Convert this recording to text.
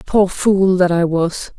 Poor fool that I was.